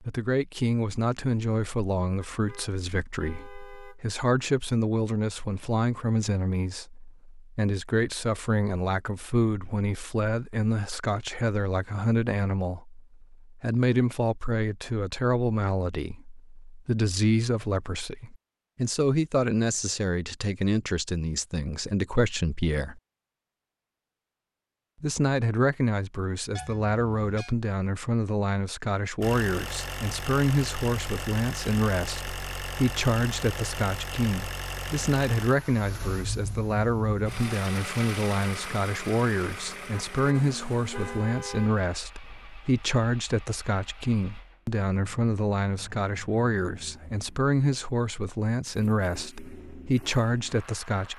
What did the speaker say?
But the great king was not to enjoy for long the fruits of his victory. His hardships in the wilderness when flying from his enemies, and his great suffering and lack of food when he fled in the Scotch heather like a hunted animal, had made him fall prey to a terrible malady, the disease of leprosy. And so he thought it necessary to take an interest in these things and to question Pierre. This knight had recognized Bruce as the latter rode up and down in front of the line of Scottish warriors, and spurring his horse with lance in rest, he charged at the Scotch king. This knight had recognized Bruce as the latter rode up and down in front of the line of Scottish warriors, and spurring his horse with lance in rest, he charged at the Scotch king. Down in front of the line of Scottish warriors, and spurring his horse with lance in rest, he charged at the Scotch